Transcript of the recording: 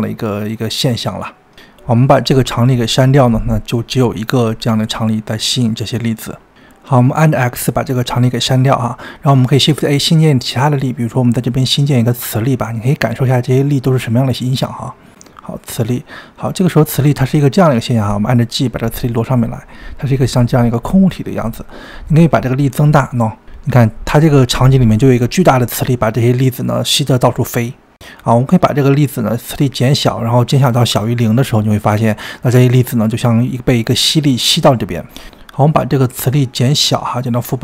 的一个现象了。我们把这个常例给删掉呢，那就只有一个这样的常例在吸引这些粒子。好，我们按着 X 把这个常例给删掉啊，然后我们可以 Shift A 新建其他的例，比如说我们在这边新建一个磁力吧，你可以感受一下这些力都是什么样的影响哈。好，磁力，好，这个时候磁力它是一个这样的一个现象哈，我们按着 G 把这个磁力挪上面来，它是一个像这样一个空物体的样子。你可以把这个力增大喏，你看它这个场景里面就有一个巨大的磁力把这些粒子呢吸得到处飞。我们可以把这个粒子呢磁力减小，然后减小到小于0的时候，你会发现那这些粒子呢就像被一个吸力吸到这边。好，我们把这个磁力减小哈，减到负